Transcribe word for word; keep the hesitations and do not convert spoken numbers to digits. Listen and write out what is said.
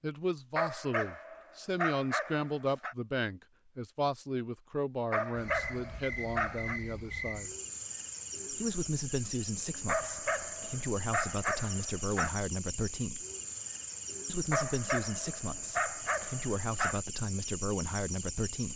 It was Vasily! Semyon scrambled up the bank as Vasily, with crowbar and wrench, slid headlong down the other side. He was with Missus Bensusan six months. Came to her house about the time Mister Berwin hired number thirteen. He was with Missus Bensusan six months. Came to her house about the time Mister Berwin hired number thirteen.